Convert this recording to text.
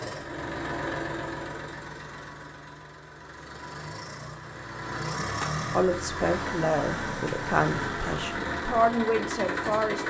Olive spread low with a kind of passion. Pardon, Winter, Forest